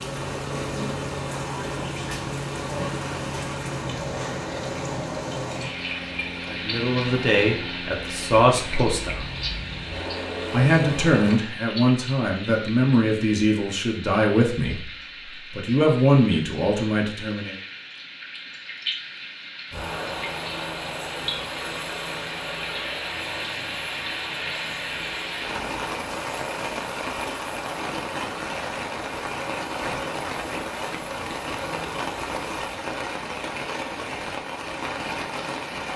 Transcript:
Middle of the day at the Sauce Posta. I had determined at one time that the memory of these evils should die with me, but you have won me to alter my determination.